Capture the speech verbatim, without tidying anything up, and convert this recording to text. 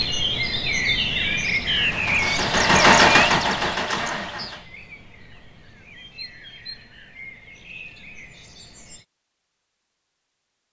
(no speech)